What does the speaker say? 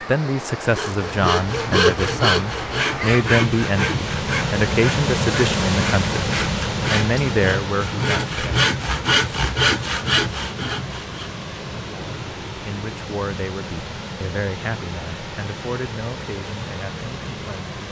Then these successes of John and of his sons made them be envied, and occasioned a sedition in the country; and many there were who got together, in which war they were beaten, a very happy night, and afforded no occasion to have any complaint